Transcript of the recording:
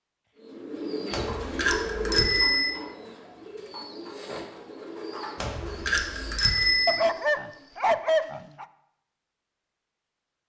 (no speech)